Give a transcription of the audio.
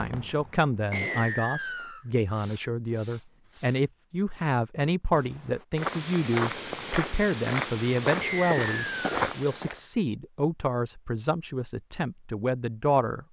"Time shall come then, Aigas," Gahan assured the other, "and if you have any party that thinks as you do, prepare them for the eventuality that will succeed Otar's presumptuous attempt to wed the daughter